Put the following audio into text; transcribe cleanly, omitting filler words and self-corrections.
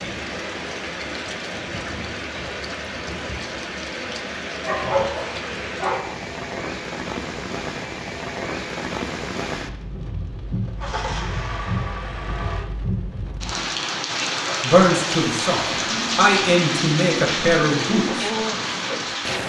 Burns to the soft. I aim to make a pair of boots.